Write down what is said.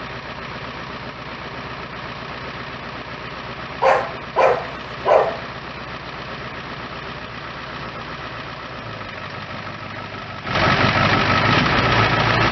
(no speech)